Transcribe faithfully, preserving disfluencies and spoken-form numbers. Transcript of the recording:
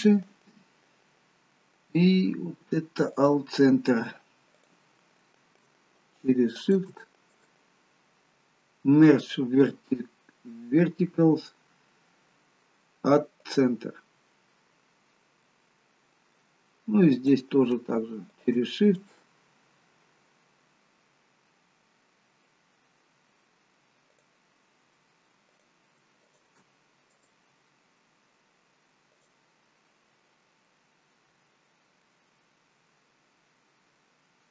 и вот это Alt-центр через Shift, Merge Verticals, Add Center. Ну и здесь тоже так же через Shift.